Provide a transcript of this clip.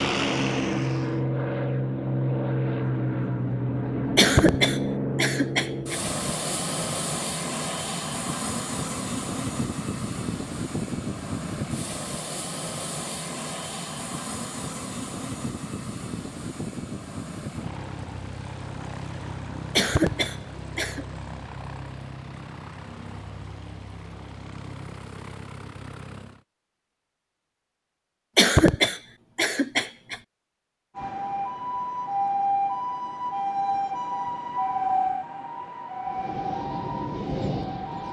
(no speech)